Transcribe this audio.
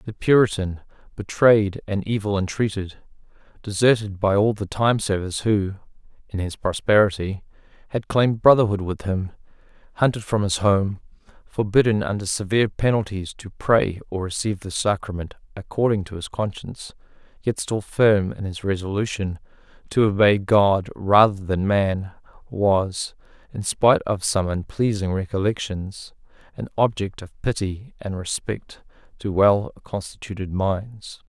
the Puritan, betrayed and evil entreated, deserted by all the time-servers who, in his prosperity, had claimed brotherhood with him, hunted from his home, forbidden under severe penalties to pray or receive the sacrament according to his conscience, yet still firm in his resolution to obey God rather than man, was, in spite of some unpleasing recollections, an object of pity and respect to well-constituted minds.